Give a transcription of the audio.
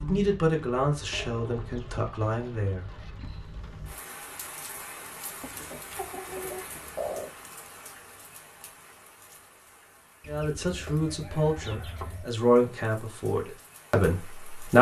Needed but a glance to show them Kentuck lying there. Gathered such roots of poultry as Roaring Camp afforded. 7.